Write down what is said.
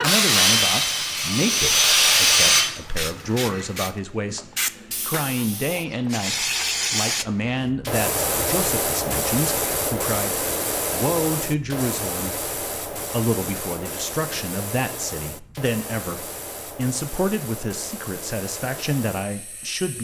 Another ran about naked, except a pair of drawers about his waist, crying day and night, like a man that Josephus mentions, who cried, "Woe to Jerusalem," a little before the destruction of that city, then ever, and supported with his secret satisfaction that I should be